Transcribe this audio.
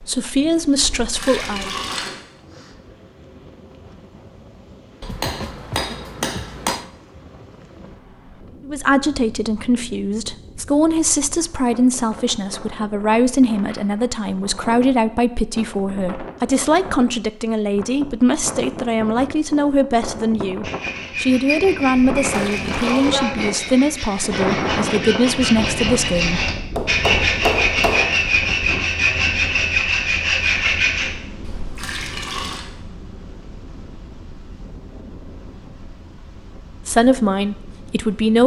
Sophia's mistrustful eye. He was agitated and confused. Scorn his sister's pride and selfishness would have aroused in him at another time was crowded out by pity for her. I dislike contradicting a lady, but must state that I am likely to know her better than you. She had heard her grandmother say that the peeling should be as thin as possible, as the goodness was next to the skin. Son of mine, it would be no